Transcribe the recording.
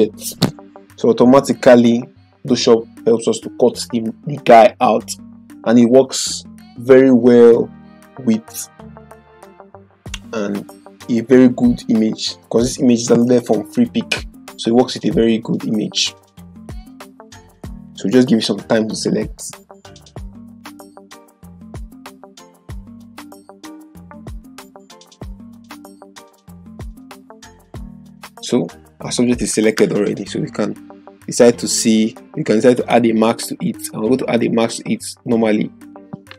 So automatically Photoshop helps us to cut the guy out, and it works very well with a very good image, because this image is downloaded from Freepik, so it works with a very good image. So just give you some time to select. So our subject is selected already, so we can decide to add a mask to it. I'm going to add a mask to it normally.